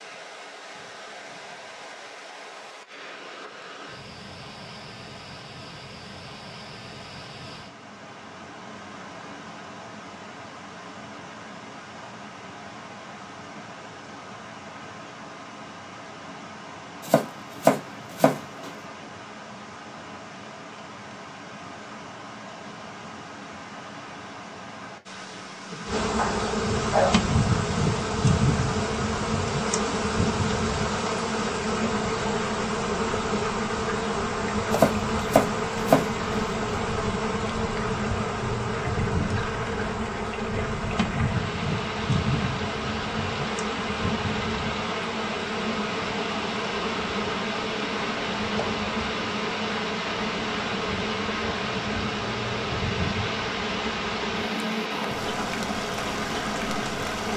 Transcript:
(no speech)